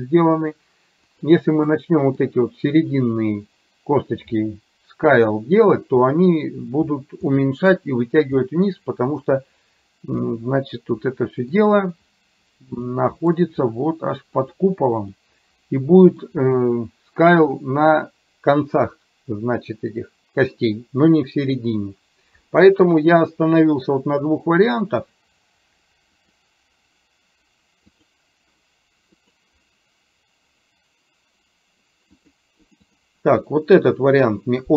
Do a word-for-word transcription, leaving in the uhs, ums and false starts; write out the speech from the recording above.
сделаны. Если мы начнем вот эти вот серединные косточки скайл делать, то они будут уменьшать и вытягивать вниз, потому что, значит, вот это все дело находится вот аж под куполом. И будет э, скайл на концах, значит, этих костей, но не в середине. Поэтому я остановился вот на двух вариантах. Так, вот этот вариант мне